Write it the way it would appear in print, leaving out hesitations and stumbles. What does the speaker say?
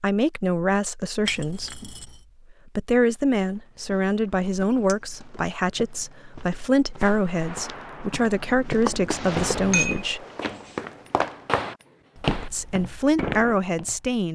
I make no rash assertions. But there is the man, surrounded by his own works, by hatchets, by flint arrowheads, which are the characteristics of the Stone Age. And flint arrowheads stained